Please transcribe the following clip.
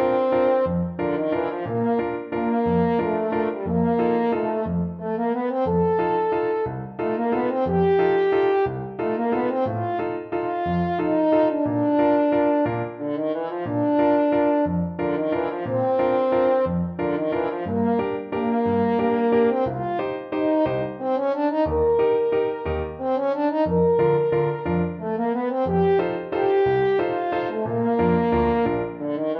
(no speech)